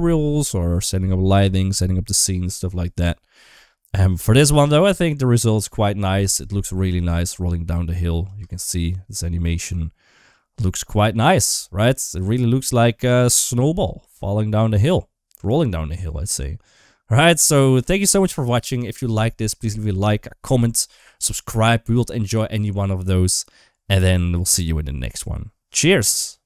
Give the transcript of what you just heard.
tutorials or setting up lighting, setting up the scene, stuff like that. For this one though, I think the result's quite nice. It looks really nice rolling down the hill. You can see this animation looks quite nice, right? It really looks like a snowball falling down the hill, rolling down the hill, I'd say. Alright, so thank you so much for watching. If you like this, please leave a like, a comment, subscribe. We will enjoy any one of those. And then we'll see you in the next one. Cheers!